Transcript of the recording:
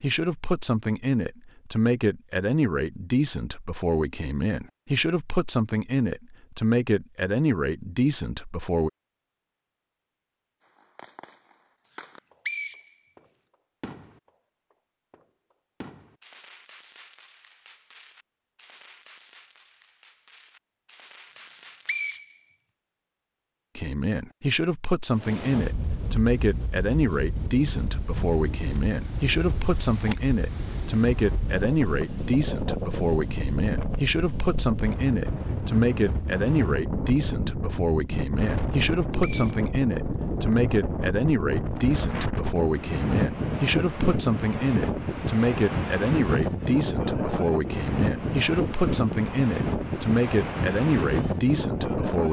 He should have put something in it to make it, at any rate, decent before we came in. He should have put something in it to make it, at any rate, decent before we... came in. He should have put something in it to make it, at any rate, decent before we came in. He should have put something in it to make it, at any rate, decent before we came in. He should have put something in it to make it, at any rate, decent before we came in. He should have put something in it to make it, at any rate, decent before we came in. He should have put something in it to make it, at any rate, decent before we came in. He should have put something in it to make it, at any rate, decent before we